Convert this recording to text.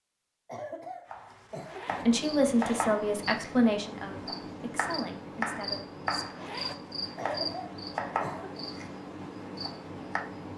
And she listened to Sylvia's explanation of excelling instead of